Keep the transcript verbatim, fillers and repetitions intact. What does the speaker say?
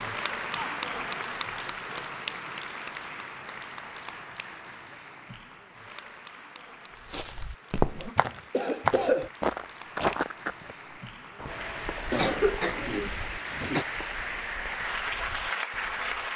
(no speech)